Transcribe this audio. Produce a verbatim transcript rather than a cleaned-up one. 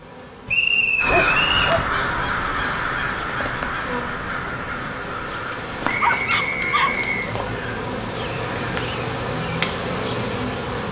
(no speech)